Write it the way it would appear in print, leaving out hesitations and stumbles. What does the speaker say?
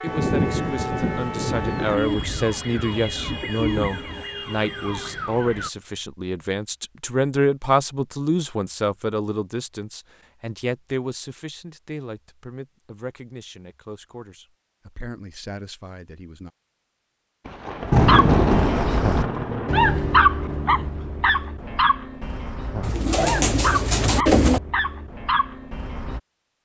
It was that exquisite and undecided error which says neither yes nor no. Night was already sufficiently advanced to render it possible to lose oneself at a little distance, and yet there was sufficient daylight to permit of recognition at close quarters. Apparently satisfied that he was not.